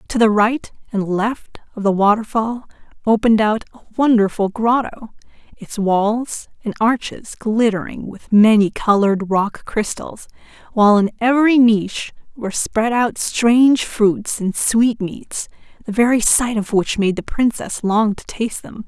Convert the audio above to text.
To the right and left of the waterfall opened out a wonderful grotto, its walls and arches glittering with many-colored rock crystals, while in every niche were spread out strange fruits and sweetmeats, the very sight of which made the princess long to taste them.